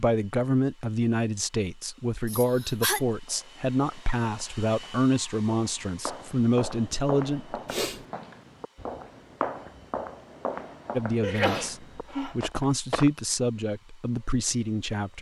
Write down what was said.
by the government of the United States with regard to the forts had not passed without earnest remonstrance from the most intelligent of the events which constitute the subject of the preceding chapter.